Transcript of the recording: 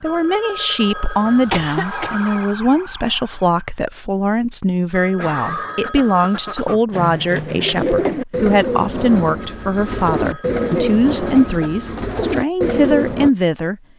There were many sheep on the downs, and there was one special flock that Florence knew very well. It belonged to old Roger, a shepherd, who had often worked for her father, in 2s and 3s, straying hither and thither,